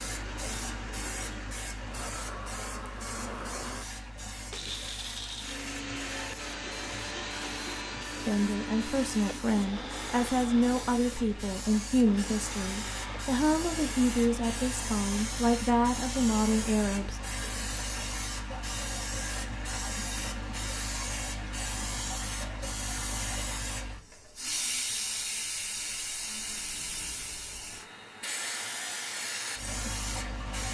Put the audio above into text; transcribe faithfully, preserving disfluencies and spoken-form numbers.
Friendly and personal friend, as has no other people in human history. The home of the Hebrews at this time, like that of the modern Arabs,